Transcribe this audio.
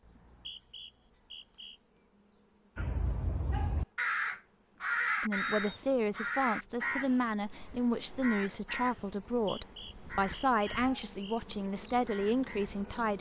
Were the theories advanced as to the manner in which the news had travelled abroad. By side, anxiously watching the steadily increasing tide